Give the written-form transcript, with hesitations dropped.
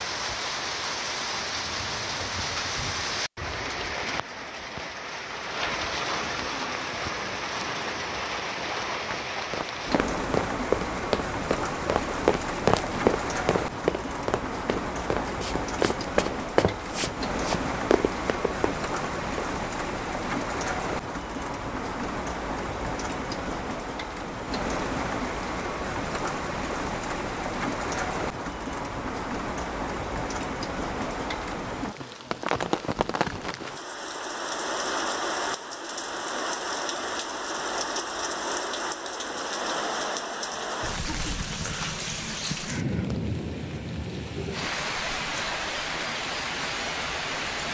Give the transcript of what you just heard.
(no speech)